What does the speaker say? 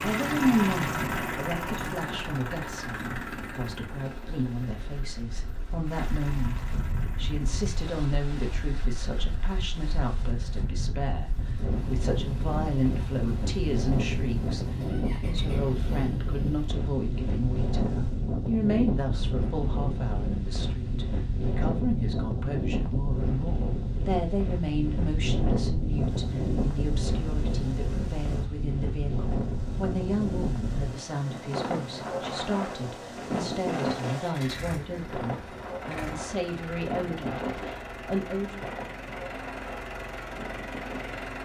Everyone in the rapid flash from the gas lamp cast a bright gleam on their faces. From that moment, she insisted on knowing the truth with such a passionate outburst of despair, with such a violent flow of tears and shrieks, that her old friend could not avoid giving way to her. He remained thus for a full half-hour in the street, recovering his composure more and more. There they remained motionless and mute in the obscurity that prevailed within the vehicle. When the young woman heard the sound of his voice, she started and stared at him with eyes wide open. An unsavoury odour, an odour